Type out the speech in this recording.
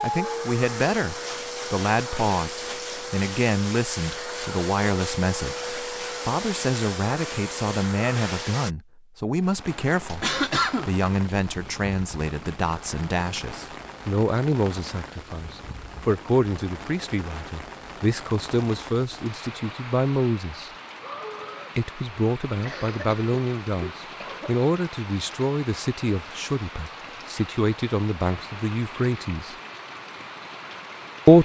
I think we had better." The lad paused, and again listened to the wireless message. "Father says Eradicate saw the man have a gun, so we must be careful." The young inventor translated the dots and dashes. "No animals are sacrificed, for according to the priestly writing, this custom was first instituted by Moses. It was brought about by the Babylonian gods in order to destroy the city of Shuripa, situated on the banks of the Euphrates.